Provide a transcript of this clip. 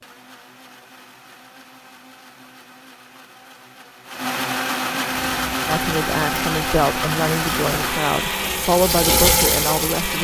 Walking his axe from his belt and running to join the crowd, followed by the butcher and all the rest of